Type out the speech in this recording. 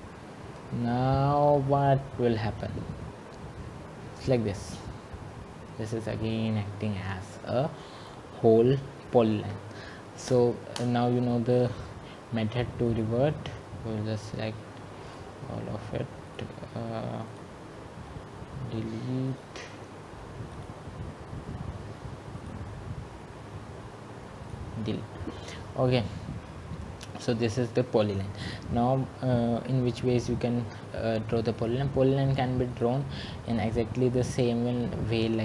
Now what will happen? It's like this. This is again acting as a whole polyline. So now you know the method to revert. We'll just select all of it, delete, okay. So this is the polyline. Now in which ways you can draw the polyline? Polyline can be drawn in exactly the same way like